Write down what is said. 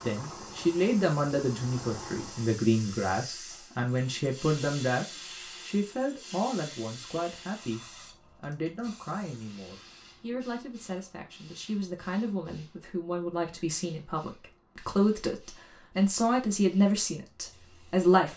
Then she laid them under the juniper tree in the green grass, and when she had put them there, she felt all at once quite happy, and did not cry any more. He reflected with satisfaction that she was the kind of woman with whom one would like to be seen in public, clothed it, and saw it as he had never seen it, as life